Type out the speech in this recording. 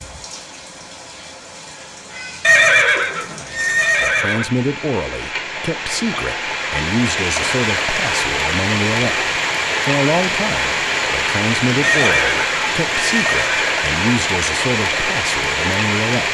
Transmitted orally, kept secret, and used as a sort of password among the elect. For a long time, but transmitted orally, kept secret, and used as a sort of password among the elect.